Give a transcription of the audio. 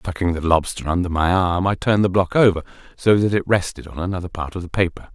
Tucking the lobster under my arm, I turned the block over so that it rested on another part of the paper.